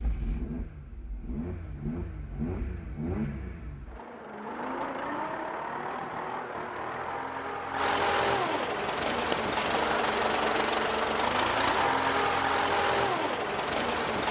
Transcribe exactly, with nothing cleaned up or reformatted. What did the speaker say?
(no speech)